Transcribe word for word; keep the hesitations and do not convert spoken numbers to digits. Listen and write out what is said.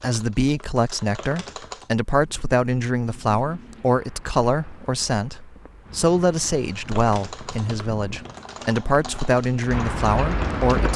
As the bee collects nectar and departs without injuring the flower, or its color or scent, so let a sage dwell in his village, and departs without injuring the flower, or its